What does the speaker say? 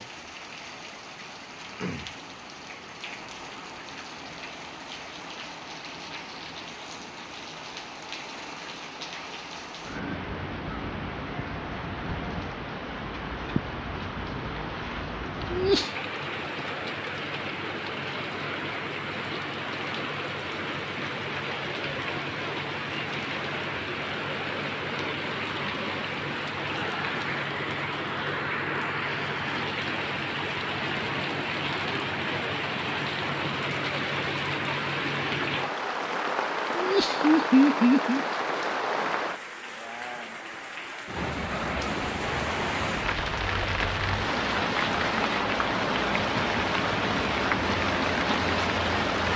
(no speech)